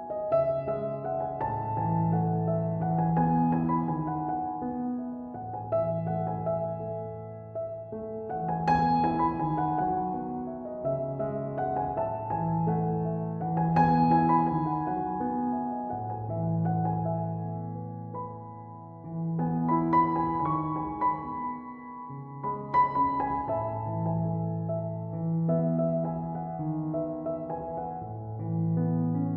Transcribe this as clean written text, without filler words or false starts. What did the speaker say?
(no speech)